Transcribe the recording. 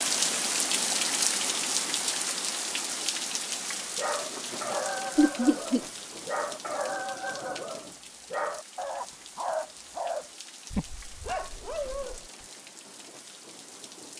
(no speech)